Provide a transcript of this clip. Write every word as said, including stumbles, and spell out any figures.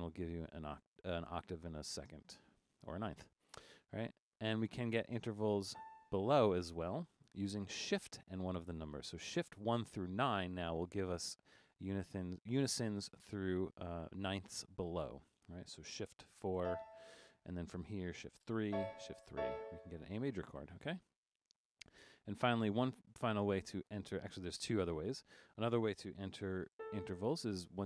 We'll give you an, oct an octave in a second, or a ninth, right? And we can get intervals below as well, using shift and one of the numbers. So shift one through nine now will give us unison, unisons through uh, ninths below, right? So shift four, and then from here, shift three, shift three. We can get an A major chord, okay? And finally, one final way to enter, actually there's two other ways. Another way to enter intervals is when